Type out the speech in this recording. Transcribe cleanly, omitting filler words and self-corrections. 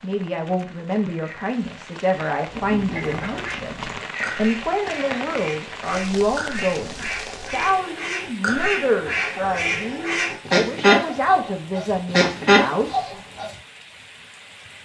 Maybe I won't remember your kindness if ever I find you in hardship. And where in the world are you all going? Thou ye murderers, cried he. I wish I was out of this unlucky house.